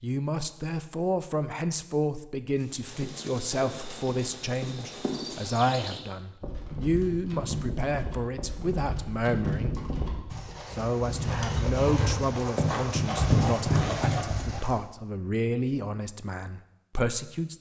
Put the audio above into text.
You must therefore from henceforth begin to fit yourself for this change, as I have done. You must prepare for it without murmuring, so as to have no trouble of conscience for not having acted the part of a really honest man. Persecute